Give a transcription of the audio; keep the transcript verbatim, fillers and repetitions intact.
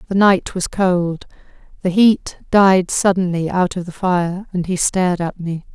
The night was cold. The heat died suddenly out of the fire, and he stared at me.